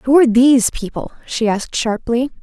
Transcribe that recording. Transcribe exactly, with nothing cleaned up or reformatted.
"Who are these people?" she asked sharply.